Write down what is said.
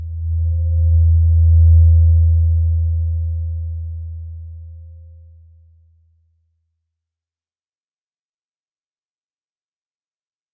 (no speech)